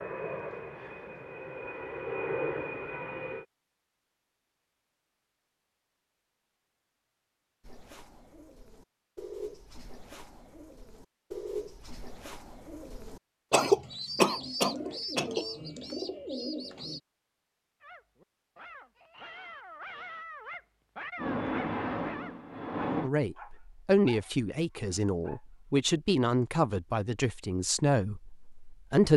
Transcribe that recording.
Rape, only a few acres in all, which had been uncovered by the drifting snow, and